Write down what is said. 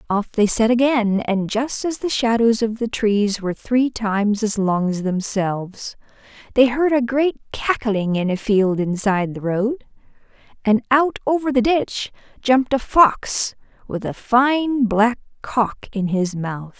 Off they set again, and just as the shadows of the trees were 3 times as long as themselves, they heard a great cackling in a field inside the road, and out over the ditch jumped a fox with a fine black cock in his mouth.